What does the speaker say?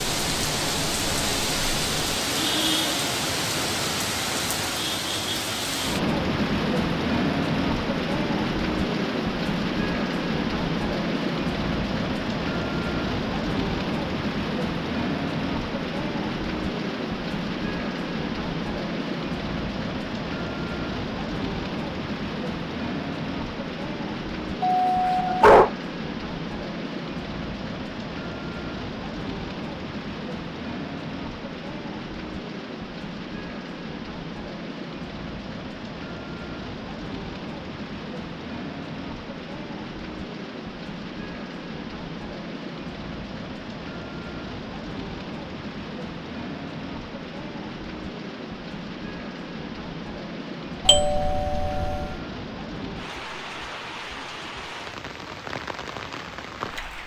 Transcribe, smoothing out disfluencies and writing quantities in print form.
(no speech)